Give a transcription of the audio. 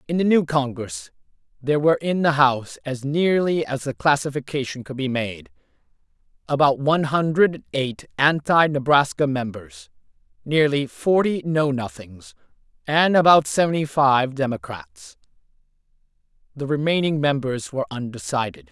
In the new Congress, there were in the House, as nearly as the classification could be made, about 108 anti-Nebraska members, nearly 40 know-nothings, and about 75 Democrats. The remaining members were undecided.